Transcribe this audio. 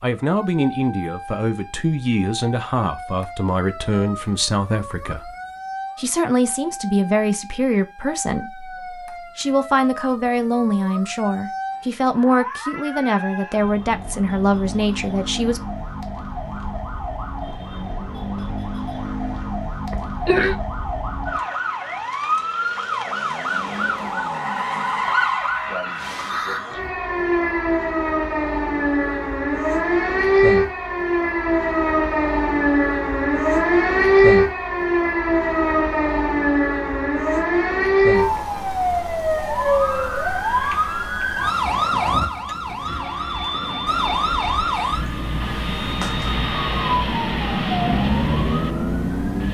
I have now been in India for over 2 years and a half after my return from South Africa. She certainly seems to be a very superior person. She will find the Cove very lonely, I am sure. She felt more acutely than ever that there were depths in her lover's nature that she was...